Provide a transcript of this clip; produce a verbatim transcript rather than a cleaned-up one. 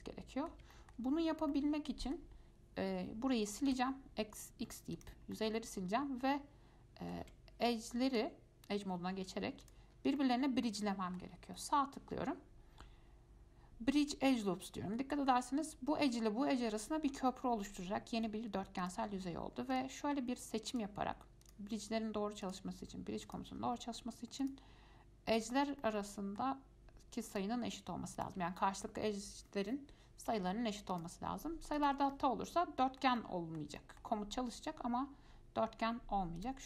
gerekiyor. Bunu yapabilmek için e, burayı sileceğim. X, X deyip yüzeyleri sileceğim ve e, edge'leri edge moduna geçerek birbirlerine bridge'lemem gerekiyor. Sağ tıklıyorum. Bridge Edge Loops diyorum. Dikkat ederseniz bu edge ile bu edge arasında bir köprü oluşturacak yeni bir dörtgensel yüzey oldu ve şöyle bir seçim yaparak bridge'lerin doğru çalışması için, bridge komutunun doğru çalışması için edge'ler arasındaki sayının eşit olması lazım. Yani karşılıklı edge'lerin sayılarının eşit olması lazım. Sayılarda hata olursa dörtgen olmayacak. Komut çalışacak ama dörtgen olmayacak.